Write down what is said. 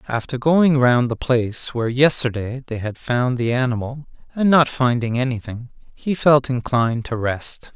After going round the place where yesterday they had found the animal, and not finding anything, he felt inclined to rest.